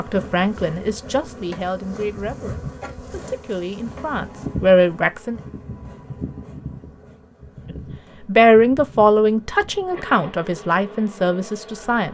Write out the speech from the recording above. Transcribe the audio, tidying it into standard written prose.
Dr. Franklin is justly held in great reverence, particularly in France, where it waxen bearing the following touching account of his life and services to science.